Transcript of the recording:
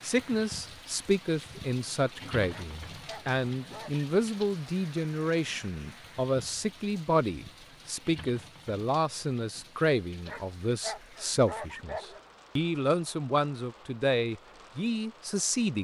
Sickness speaketh in such craving, and invisible degeneration of a sickly body speaketh the larcenous craving of this selfishness. Ye lonesome ones of today, ye seceding